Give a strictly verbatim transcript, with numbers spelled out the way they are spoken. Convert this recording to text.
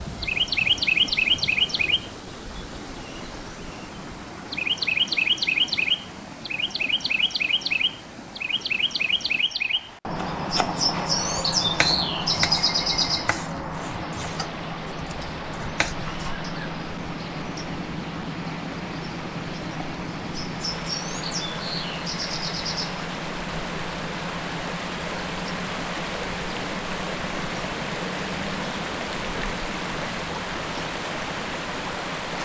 (no speech)